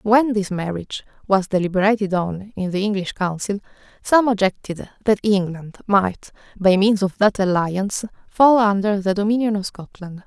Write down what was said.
When this marriage was deliberated on in the English Council, some objected that England might, by means of that alliance, fall under the dominion of Scotland.